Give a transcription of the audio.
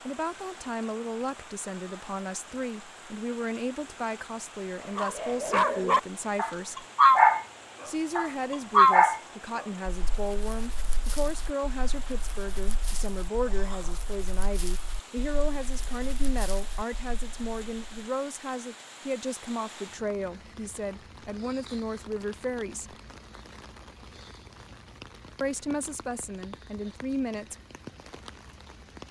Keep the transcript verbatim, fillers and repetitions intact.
And about that time a little luck descended upon us three, and we were enabled to buy costlier and less wholesome food than Cypher's. Caesar had his Brutus, the cotton has its bollworm, the chorus girl has her Pittsburgher, the summer boarder has his poison ivy, the hero has his Carnegie medal, Art has its Morgan, the Rose has it. He had just come off the trail, he said, at one of the North River ferries. Braced him as a specimen, and in three minutes